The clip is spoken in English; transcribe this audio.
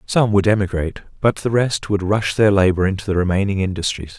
Some would emigrate, but the rest would rush their labor into the remaining industries.